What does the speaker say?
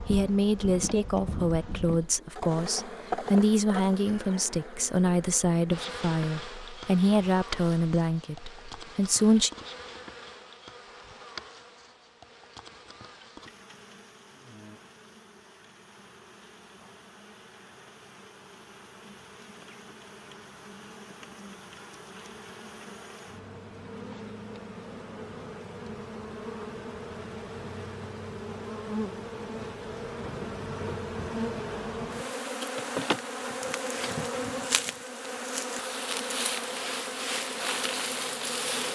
He had made Liz take off her wet clothes, of course, and these were hanging from sticks on either side of the fire, and he had wrapped her in a blanket, and soon she...